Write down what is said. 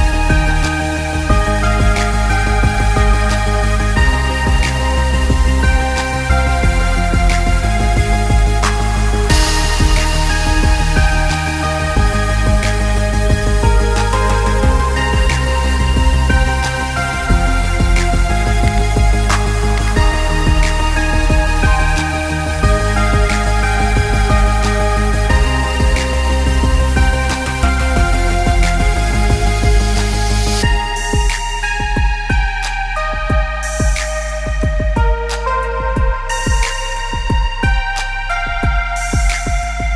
(no speech)